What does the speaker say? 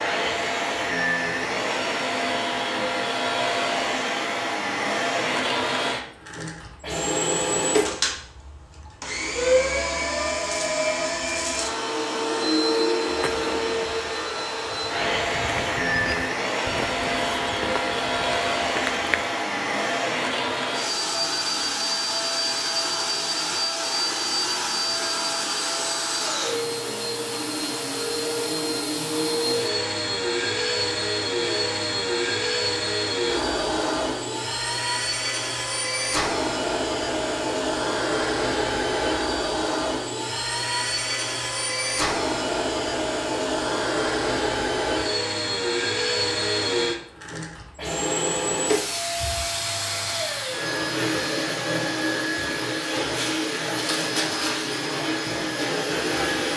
(no speech)